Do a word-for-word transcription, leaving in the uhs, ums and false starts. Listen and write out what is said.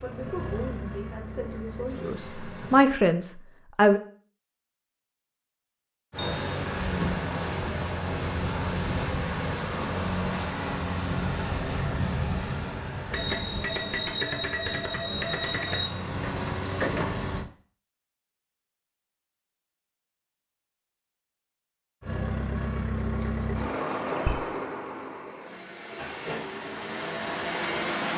My friends, I